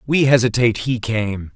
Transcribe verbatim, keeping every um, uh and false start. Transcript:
We hesitate he came.